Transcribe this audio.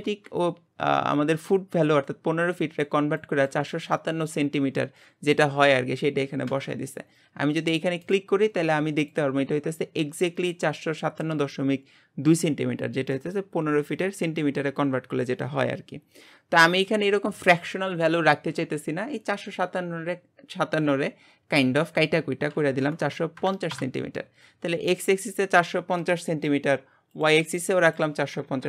ঠিক ও আমাদের foot value অর্থাৎ 15 ফিটে কনভার্ট করে 457 সেন্টিমিটার যেটা হয় আর কি সেটা এখানে বসায় দিছে। আমি যদি এখানে ক্লিক করি তাহলে আমি দেখতে পারবো এটা হইতেছে এক্স্যাক্টলি 457.2 সেন্টিমিটার, যেটা হইতেছে 15 ফিটের সেন্টিমিটারে কনভার্ট করলে যেটা হয় আর কি। তো আমি এখানে এরকম ফ্র্যাকশনাল ভ্যালু রাখতে চাইতেছি না, এই 457 কাইন্ড অফ কাইটা কুইটা করে দিলাম 450 সেন্টিমিটার। তাহলে এক্স এক্সিসে 450 সেন্টিমিটার, ওয়াই এক্সিসেও রাখলাম 450